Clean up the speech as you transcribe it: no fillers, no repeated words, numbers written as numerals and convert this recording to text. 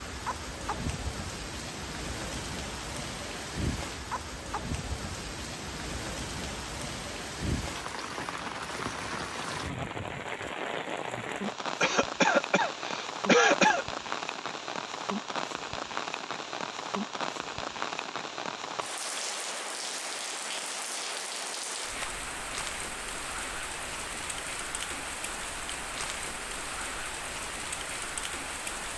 (no speech)